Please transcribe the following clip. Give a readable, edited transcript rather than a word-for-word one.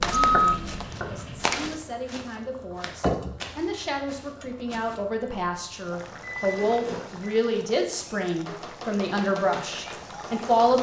The sun was setting behind the forest, and the shadows were creeping out over the pasture. A wolf really did spring from the underbrush and fall